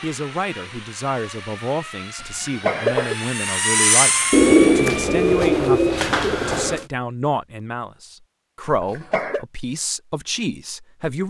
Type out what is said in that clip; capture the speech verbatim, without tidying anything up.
He is a writer who desires above all things to see what men and women are really like, to extenuate nothing, to set down naught and malice. Crow, a piece of cheese. Have you